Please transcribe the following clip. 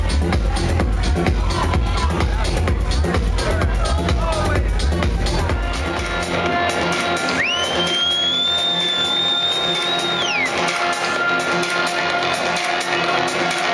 (no speech)